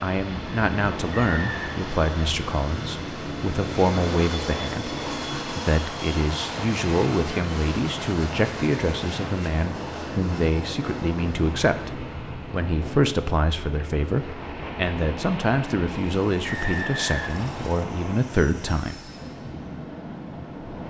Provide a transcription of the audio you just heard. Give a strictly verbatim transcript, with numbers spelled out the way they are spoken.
"I am not now to learn," replied Mister Collins, with a formal wave of the hand, "that it is usual with young ladies to reject the addresses of a man whom they secretly mean to accept, when he first applies for their favour, and that sometimes the refusal is repeated a second, or even a third time."